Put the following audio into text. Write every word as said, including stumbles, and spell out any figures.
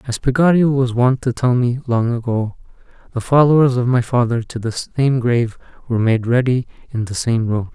As Pegariu was wont to tell me long ago, the followers of my father to the same grave were made ready in the same road.